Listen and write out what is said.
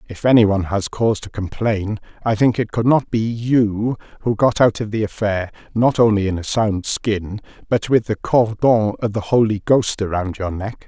If anyone has cause to complain, I think it could not be you who got out of the affair not only in a sound skin, but with the cordon of the Holy Ghost around your neck.